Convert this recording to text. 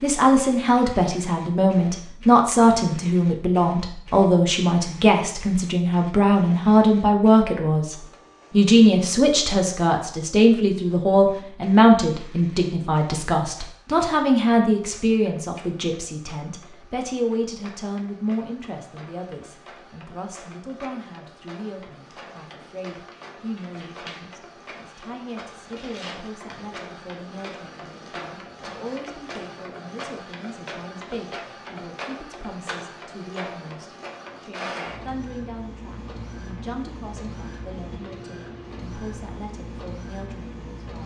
Miss Allison held Betty's hand a moment, not certain to whom it belonged, although she might have guessed, considering how brown and hardened by work it was. Eugenia switched her skirts disdainfully through the hall and mounted in dignified disgust. Not having had the experience of the gypsy tent, Betty awaited her turn with more interest than the others, and thrust her little brown hand through the opening, half afraid. You know you promised. It's time yet to slip away and post that letter before the mail comes. I've always been faithful in little things as well as big, and will keep its promises to the utmost. Train came thundering down the track, and he jumped across in front of the locomotive and post that letter before the mail train.